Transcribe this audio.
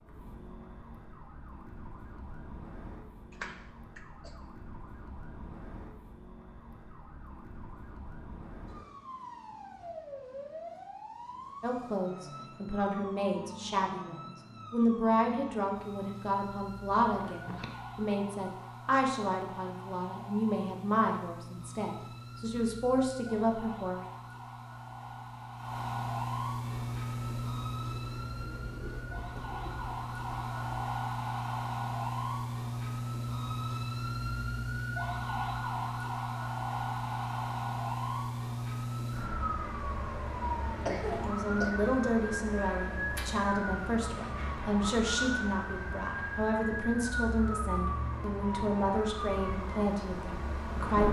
No clothes, and put on her maids shabby ones. When the bride had drunk and would have got upon Falada again, the maid said, I shall ride upon Falada, and you may have my horse instead. So she was forced to give up her horse. A little dirty Cinderella, the child of my first wife. I am sure she cannot be the bride. However, the prince told him to send her. He went to her mother's grave and planted it there, and cried